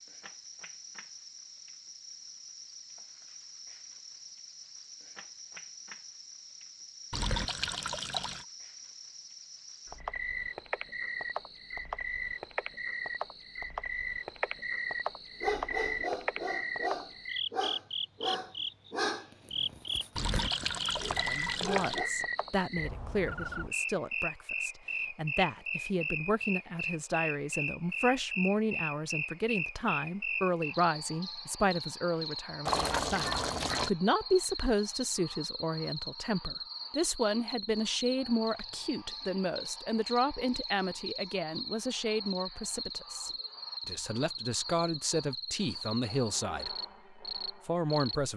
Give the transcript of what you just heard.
That made it clear that he was still at breakfast, and that if he had been working at his diaries in the fresh morning hours and forgetting the time, early rising, in spite of his early retirement last night, could not be supposed to suit his Oriental temper. This one had been a shade more acute than most, and the drop into amity again was a shade more precipitous. Had left a discarded set of teeth on the hillside. Far more impressive